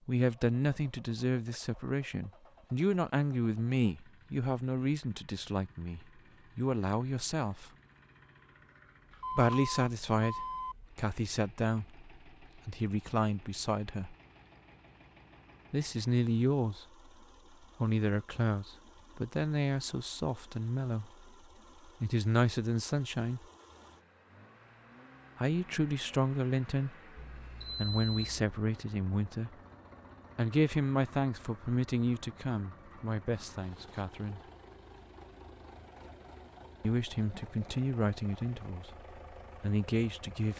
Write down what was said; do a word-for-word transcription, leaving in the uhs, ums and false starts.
We have done nothing to deserve this separation. And you are not angry with me. You have no reason to dislike me. You allow yourself. Badly satisfied, Kathy sat down, and he reclined beside her. This is nearly yours, only there are clouds, but then they are so soft and mellow. It is nicer than sunshine. Are you truly stronger, Linton, than when we separated in winter? And give him my thanks for permitting you to come. My best thanks, Catherine. He wished him to continue writing at intervals, and engaged to give